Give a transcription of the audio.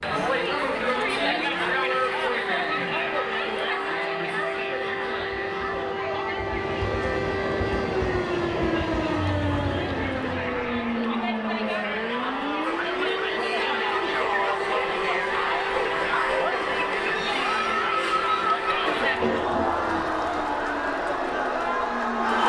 (no speech)